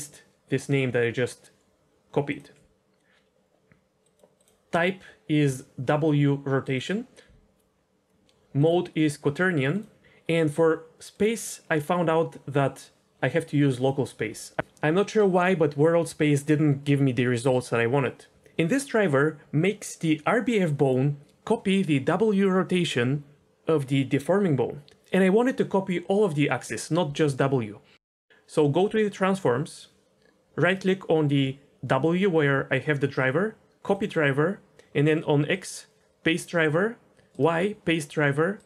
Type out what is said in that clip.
this name that I just copied. Type is W rotation. Mode is quaternion. And for space, I found out that I have to use local space. I'm not sure why, but world space didn't give me the results that I wanted. And this driver makes the RBF bone copy the W rotation of the deforming bone. And I wanted to copy all of the axes, not just W. So go to the transforms, right click on the W where I have the driver, copy driver, and then on X, paste driver, Y, paste driver,